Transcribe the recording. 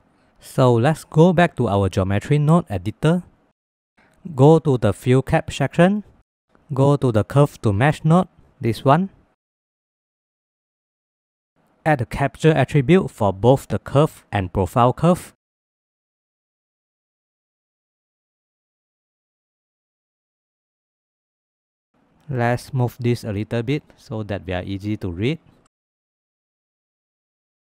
So let's go back to our geometry node editor. Go to the fill cap section. Go to the curve to mesh node, this one. Add a capture attribute for both the curve and profile curve. Let's move this a little bit so that we are easy to read.